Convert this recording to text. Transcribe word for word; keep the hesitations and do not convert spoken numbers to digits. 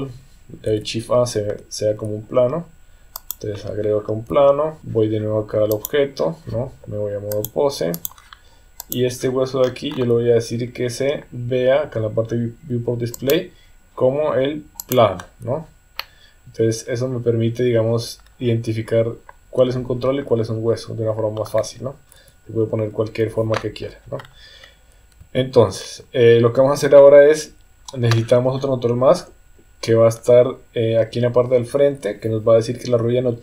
el Shift A sea, sea como un plano. Entonces agrego acá un plano, voy de nuevo acá al objeto, ¿no? Me voy a modo pose. Y este hueso de aquí yo le voy a decir que se vea acá en la parte de Viewport Display como el plano, ¿no? Entonces eso me permite, digamos, identificar cuál es un control y cuál es un hueso de una forma más fácil, ¿no? Se puede poner cualquier forma que quiera, ¿no? Entonces, eh, lo que vamos a hacer ahora es, necesitamos otro control más que va a estar eh, aquí en la parte del frente, que nos va a decir que la rodilla no